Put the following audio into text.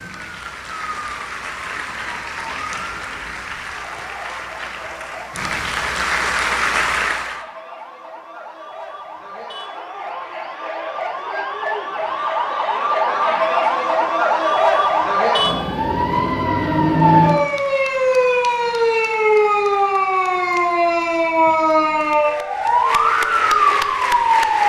(no speech)